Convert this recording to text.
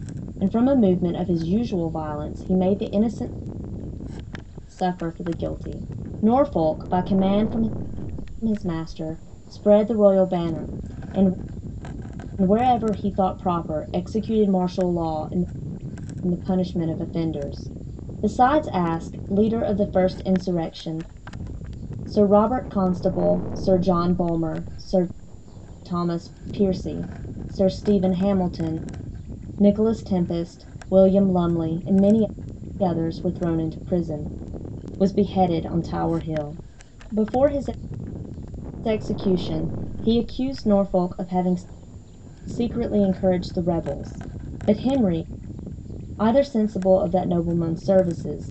and from a movement of his usual violence he made the innocent suffer for the guilty. Norfolk, by command from his master, spread the royal banner, and wherever he thought proper, executed martial law in the punishment of offenders. Besides Aske, leader of the first insurrection, Sir Robert Constable, Sir John Bulmer, Sir Thomas Piercy, Sir Stephen Hamilton, Nicholas Tempest, William Lumley, and many others were thrown into prison, was beheaded on Tower Hill. Before his execution, he accused Norfolk of having secretly encouraged the rebels, but Henry, either sensible of that nobleman's services,